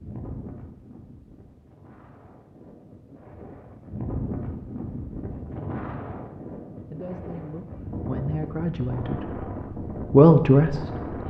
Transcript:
And as they look when they are graduated, well dressed,